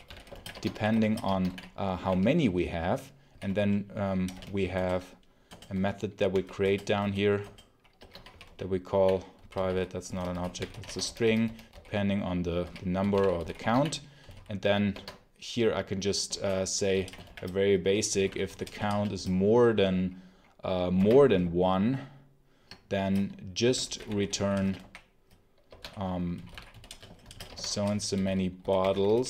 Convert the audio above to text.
depending on how many we have. And then we have a method that we create down here that we call private. That's not an object, it's a string, depending on the number or the count. And then here I can just say a very basic, if the count is more than 1, then just return so and so many bottles.